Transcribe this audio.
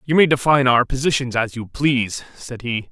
"You may define our positions as you please," said he.